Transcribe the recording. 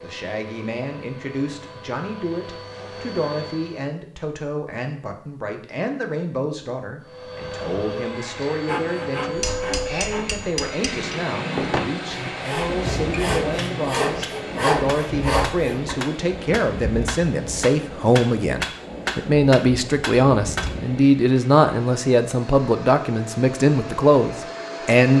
The Shaggy Man introduced Johnny Dooit to Dorothy and Toto and Button-Bright and the Rainbow's Daughter, and told him the story of their adventures, adding that they were anxious now to reach the Emerald City in the Land of Oz, and Dorothy had friends who would take care of them and send them safe home again. It may not be strictly honest. Indeed, it is not unless he had some public documents mixed in with the clothes. And